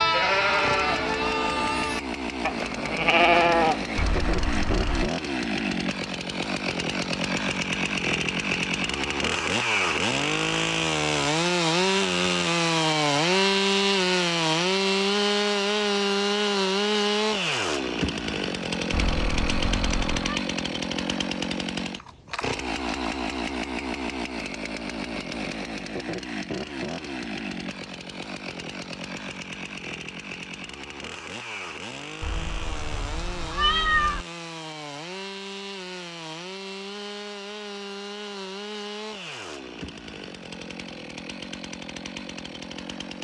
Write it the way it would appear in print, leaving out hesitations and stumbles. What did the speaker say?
(no speech)